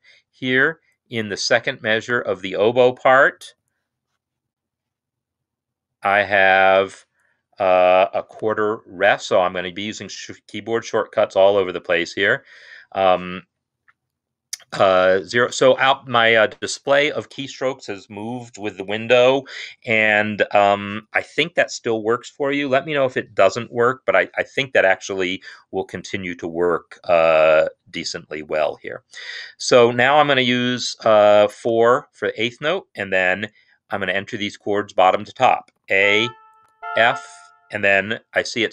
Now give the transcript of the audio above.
here in the second measure of the oboe part, I have a quarter rest, so I'm going to be using keyboard shortcuts all over the place here. 0. So my display of keystrokes has moved with the window, and I think that still works for you. Let me know if it doesn't work, but I think that actually will continue to work decently well here. So now I'm going to use 4 for the 8th note, and then I'm going to enter these chords bottom to top. A, F, and then I see it